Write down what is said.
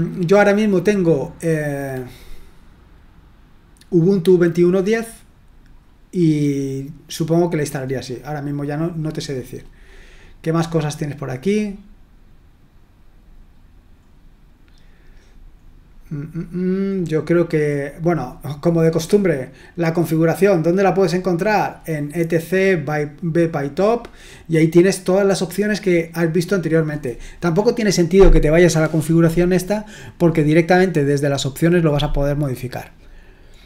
Yo ahora mismo tengo Ubuntu 21.10 y supongo que la instalaría así. Ahora mismo ya no te sé decir. ¿Qué más cosas tienes por aquí? Yo creo que, bueno, como de costumbre, la configuración, ¿dónde la puedes encontrar? En etc BPyTop, y ahí tienes todas las opciones que has visto anteriormente. Tampoco tiene sentido que te vayas a la configuración esta, porque directamente desde las opciones lo vas a poder modificar.